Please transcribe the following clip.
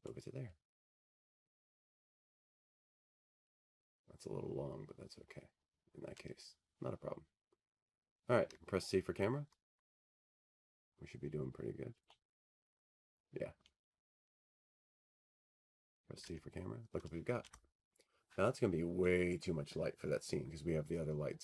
Over to there. That's a little long, but that's okay. In that case, not a problem. All right, press C for camera. We should be doing pretty good. Yeah. Press C for camera. Look what we've got. Now that's going to be way too much light for that scene because we have the other lights